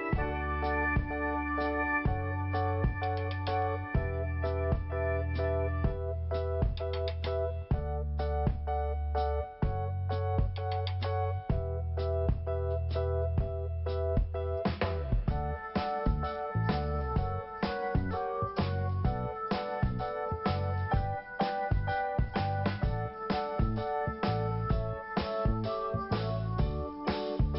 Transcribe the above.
(no speech)